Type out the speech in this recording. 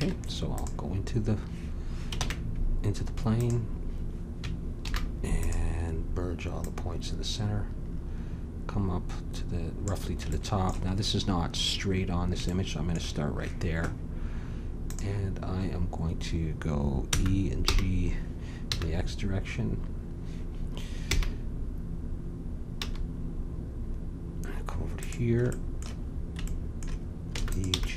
Okay, so I'll go into the plane and burge all the points to the center. Come up to roughly to the top. Now this is not straight on this image, so I'm going to start right there, and I am going to go E and G in the X direction. Come over to here, E, G,